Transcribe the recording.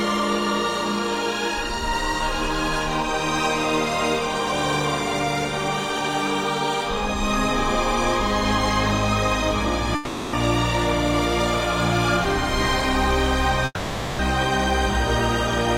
(no speech)